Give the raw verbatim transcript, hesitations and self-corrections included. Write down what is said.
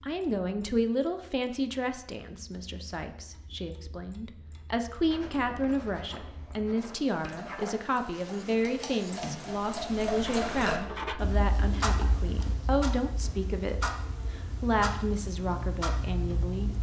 "I am going to a little fancy dress dance, Mister Sikes," she explained, "as Queen Catherine of Russia, and this tiara is a copy of a very famous lost negligee crown of that unhappy queen." "Oh, don't speak of it," laughed Missus Rockerbilt amiably.